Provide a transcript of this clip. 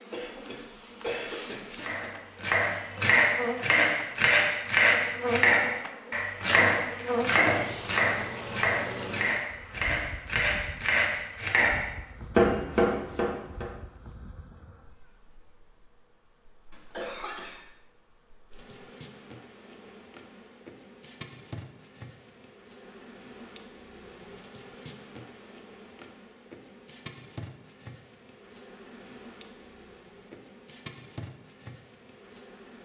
(no speech)